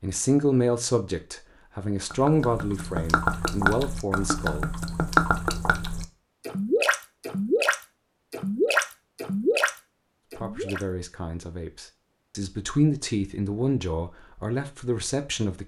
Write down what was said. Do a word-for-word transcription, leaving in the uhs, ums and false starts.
in a single male subject having a strong bodily frame and well-formed skull. Proper to the various kinds of apes. Is between the teeth in the one jaw are left for the reception of the